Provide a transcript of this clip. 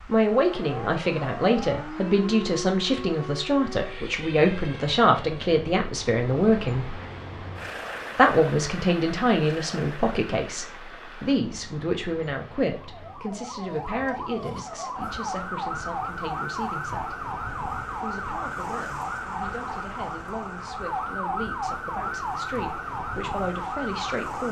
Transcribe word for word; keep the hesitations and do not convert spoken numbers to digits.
My awakening, I figured out later, had been due to some shifting of the strata, which reopened the shaft and cleared the atmosphere in the working. That one was contained entirely in a small pocket case. These, with which we were now equipped, consisted of a pair of ear discs, each a separate and self-contained receiving set. He was a powerful man, and he darted ahead in long, swift, low leaps up the banks of the stream, which followed a fairly straight course.